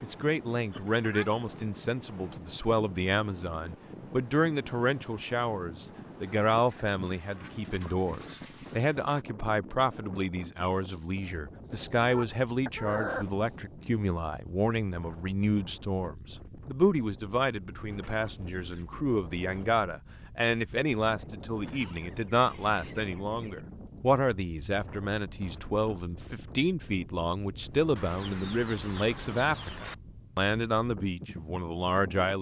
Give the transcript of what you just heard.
Its great length rendered it almost insensible to the swell of the Amazon, but during the torrential showers, the Garral family had to keep indoors. They had to occupy profitably these hours of leisure. The sky was heavily charged with electric cumuli, warning them of renewed storms. The booty was divided between the passengers and crew of the Jangada, and if any lasted till the evening, it did not last any longer. What are these, after manatees 12 and 15 feet long, which still abound in the rivers and lakes of Africa? Landed on the beach of one of the large islands